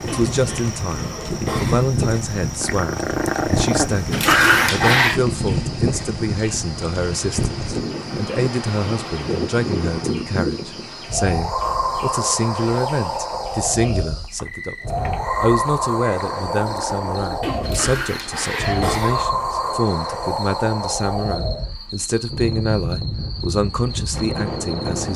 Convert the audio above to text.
It was just in time, for Valentine's head swam, and she staggered. Madame de Villefort instantly hastened to her assistance, and aided her husband in dragging her to the carriage, saying, "What a singular event!" "'Tis singular," said the doctor. "I was not aware that Madame de Saint-Méran was subject to such hallucinations, formed that Madame de Saint-Méran, instead of being an ally, was unconsciously acting as his